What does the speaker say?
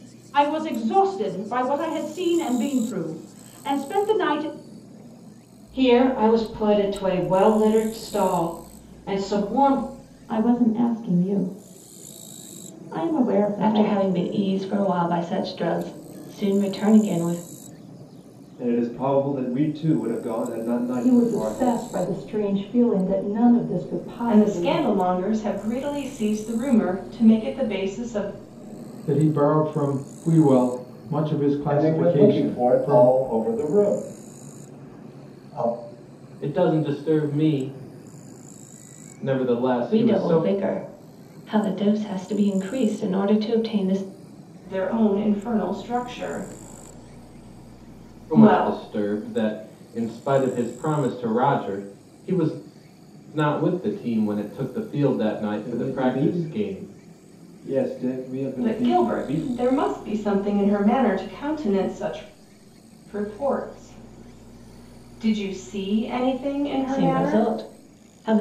I was exhausted by what I had seen and been through, and spent the night. Here I was put into a well-littered stall, and some warm... I wasn't asking you. I am aware of that. After having been eased for a while by such drugs, soon return again with... And it is probable that we too would have gone at that night. He was obsessed by the strange feeling that none of this could possibly... And the scandalmongers have greedily seized the rumor to make it the basis of... That he borrowed from Whewell much of his classification. For it all over the room. It doesn't disturb me. Nevertheless, we double vigor. How the dose has to be increased in order to obtain this their own infernal structure. So much disturbed that, in spite of his promise to Roger, he was not with the team when it took the field that night for the practice game. Yes, Dick, we have been. But Gilbert, there must be something in her manner to countenance such reports. Did you see anything in her manner? Same result.